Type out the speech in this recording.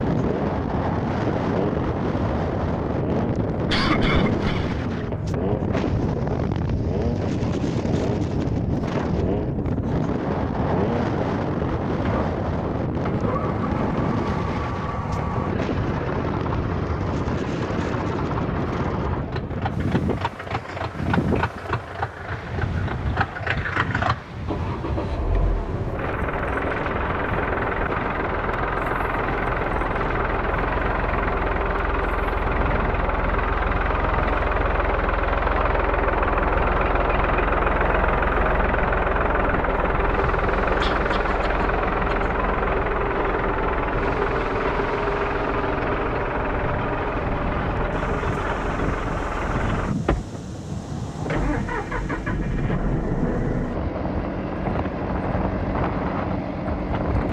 (no speech)